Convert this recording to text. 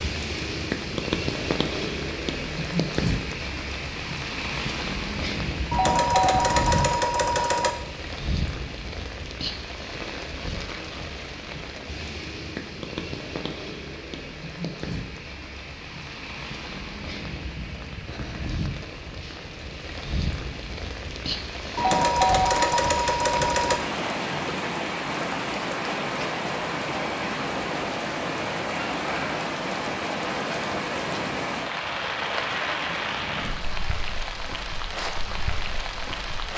(no speech)